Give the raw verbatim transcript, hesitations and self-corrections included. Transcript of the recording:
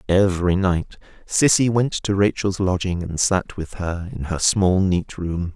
Every night, Sissy went to Rachel's lodging and sat with her in her small, neat room.